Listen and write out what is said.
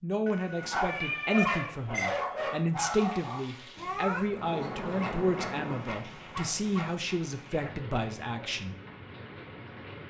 No one had expected anything from him, and instinctively every eye turned towards Amabel to see how she was affected by his action.